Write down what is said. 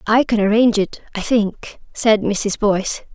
"I can arrange it, I think," said Mrs. Boyce.